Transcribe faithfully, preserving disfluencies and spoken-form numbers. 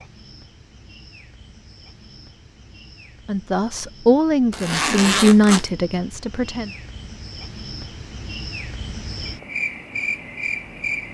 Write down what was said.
And thus all England seemed united against a pretender.